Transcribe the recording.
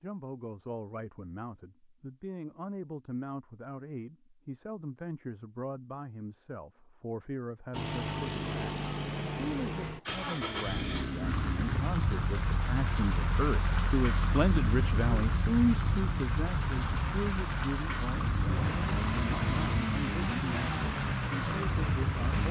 Jumbo goes all right when mounted, but being unable to mount without aid, he seldom ventures abroad by himself, for fear of having his foot attacked. Sailors of heaven's wrath that, in concert with the passions of earth, through its splendid rich valley, seems to possess a peculiar beauty all its own.